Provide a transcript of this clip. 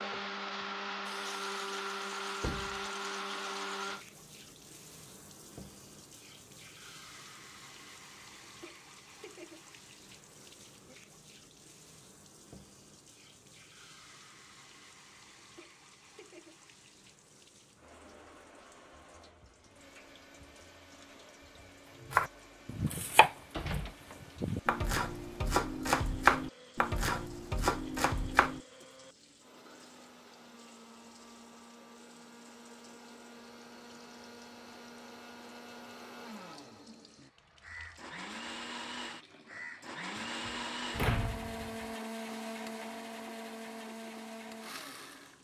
(no speech)